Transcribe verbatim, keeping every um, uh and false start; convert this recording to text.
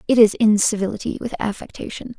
It is incivility with affectation.